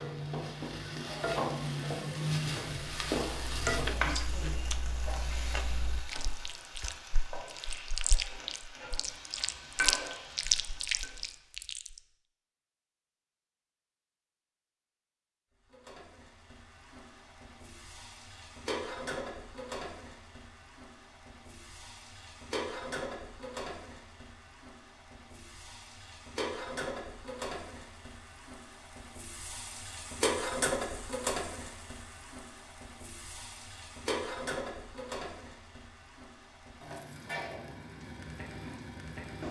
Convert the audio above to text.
(no speech)